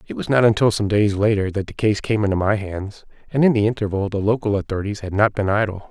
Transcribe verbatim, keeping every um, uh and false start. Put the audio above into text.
It was not until some days later that the case came into my hands, and in the interval the local authorities had not been idle.